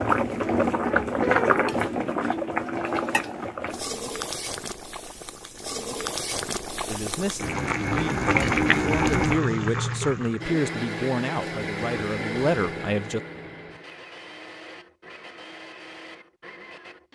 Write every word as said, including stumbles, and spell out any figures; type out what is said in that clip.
Dismissed the theory, which certainly appears to be borne out by the writer of the letter I have just